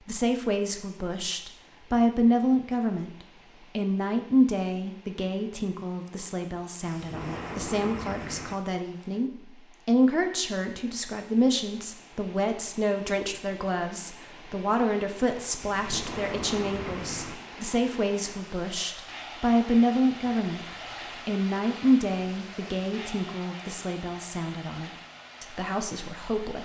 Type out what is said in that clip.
The safe ways were bushed by a benevolent government, and night and day the gay tinkle of the sleigh bells sounded on it. The Sam Clarks called that evening, and encouraged her to describe the missions. The wet snow drenched their gloves, the water underfoot splashed their itching ankles. The safe ways were bushed by a benevolent government, and night and day the gay tinkle of the sleigh bells sounded on it. The houses were hopeless.